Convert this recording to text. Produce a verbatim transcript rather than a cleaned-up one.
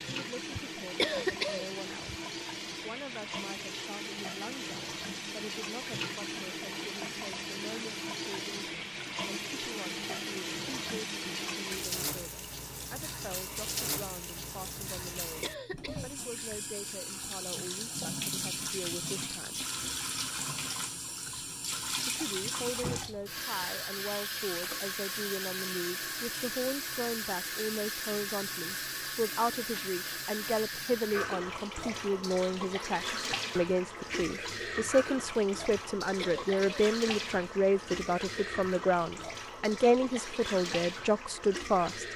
Looking to him as if anyone else. One of us might have shouted his lungs out, but it did not have much more effect when he said the moment he saw anything, and keeping on because he was too good to move any further. As it fell, dropped the ground and fastened on the load, but it was no data, impala or reflux that he had to deal with this time. The kiwi, holding its nose high and well forward as they do when on the move, with the horns thrown back almost horizontally, was out of his reach and galloped heavily on, completely ignoring his attack against the tree. The second swing swept him under it, where a bend in the trunk raised it about a foot from the ground, and gaining his foothold there, Jock stood fast,